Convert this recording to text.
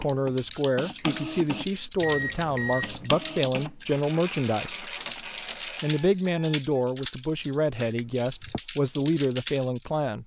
corner of the square, you can see the chief store of the town marked Buck Phelan General Merchandise. And the big man in the door with the bushy redhead, he guessed, was the leader of the Phelan clan.